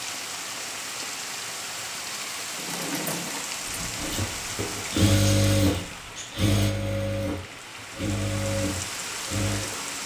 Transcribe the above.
(no speech)